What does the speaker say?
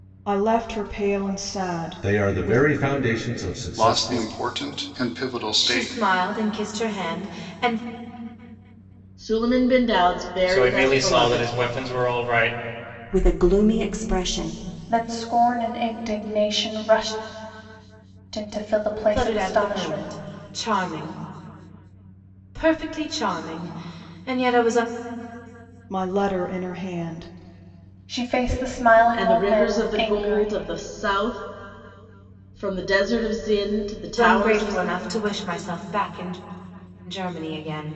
I left her pale and sad. They are the very foundations of success. Lost the important and pivotal state. She smiled and kissed her hand, and Suleiman bin Daud's very So he immediately saw that his weapons were all right. With a gloomy expression, that scorn and indignation rushed in to fill the place of astonishment. Charming. Perfectly charming. And yet I was my letter in her hand. She faced the smiling and the rivers of the gold of the south, from the desert of Zin to the towers. I'm grateful enough to wish myself back in Germany again.